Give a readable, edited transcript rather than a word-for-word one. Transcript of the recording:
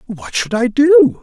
What should I do?